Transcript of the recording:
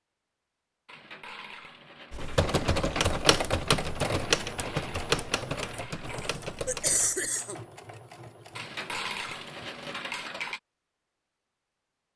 (no speech)